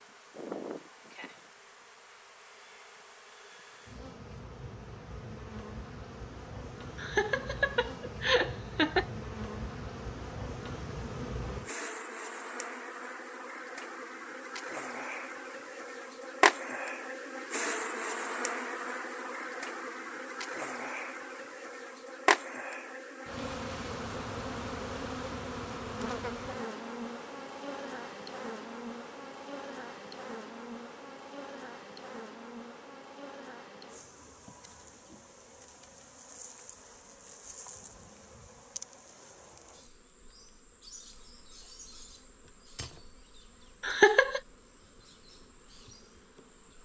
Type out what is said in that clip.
Okay.